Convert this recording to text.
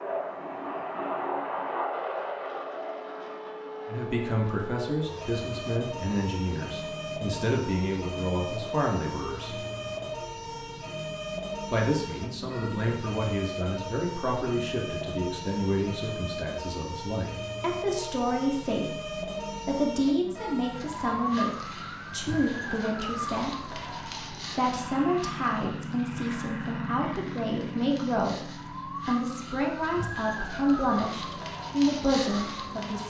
have become professors, businessmen, and engineers, instead of being able to grow up as farm laborers. By this means, some of the blame for what he has done is very properly shifted to the extenuating circumstances of his life. And the stories say that the deeds that make the summer make to the winter's death, that summer tides unceasing from out the grave may grow, and the spring rise up unblemished from the bosom of the sea.